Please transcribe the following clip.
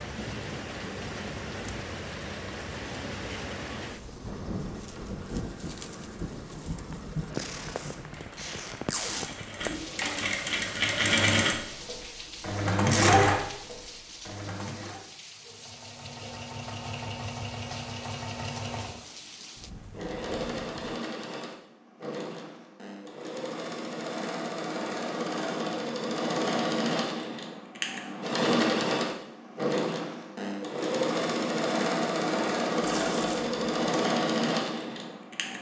(no speech)